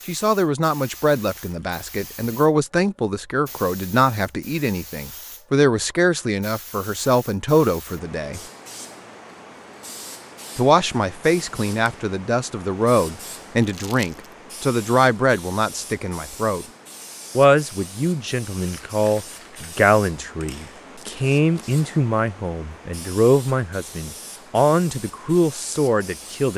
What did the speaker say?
She saw there was not much bread left in the basket, and the girl was thankful the Scarecrow did not have to eat anything, for there was scarcely enough for herself and Toto for the day. To wash my face clean after the dust of the road, and to drink, so the dry bread will not stick in my throat, was what you gentlemen call gallantry. Came into my home and drove my husband on to the cruel sword that killed